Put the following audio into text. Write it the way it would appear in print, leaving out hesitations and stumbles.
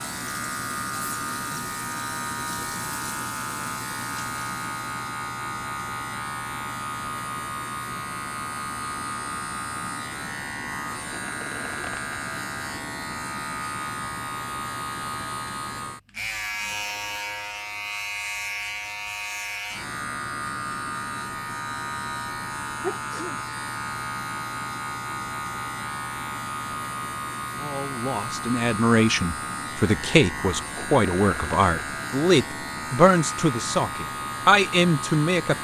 All lost in admiration, for the cake was quite a work of art. Lid burns to the socket. I am to make a